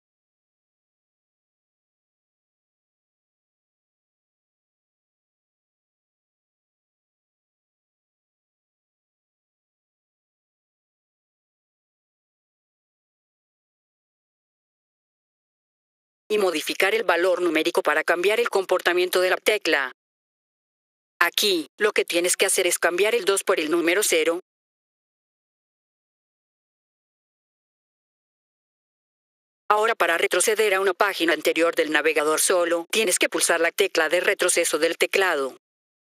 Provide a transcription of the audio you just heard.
Y modificar el valor numérico para cambiar el comportamiento de la tecla. Aquí, lo que tienes que hacer es cambiar el 2 por el número 0. Ahora, para retroceder a una página anterior del navegador solo, tienes que pulsar la tecla de retroceso del teclado.